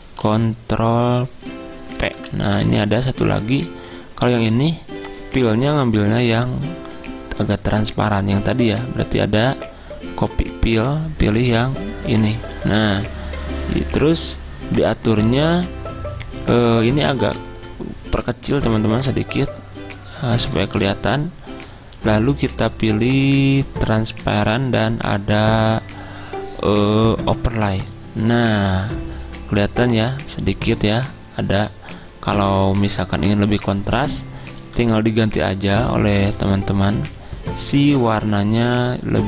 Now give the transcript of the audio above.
Ctrl P. Nah, ini ada satu lagi. Kalau yang ini filenya ngambilnya yang agak transparan yang tadi ya. Berarti ada copy fill, pilih yang ini. Nah, terus diaturnya ini agak perkecil teman-teman sedikit supaya kelihatan. Lalu kita pilih transparan dan ada overlay. Nah, kelihatan ya sedikit ya ada. Kalau misalkan ingin lebih kontras, tinggal diganti aja oleh teman-teman si warnanya lebih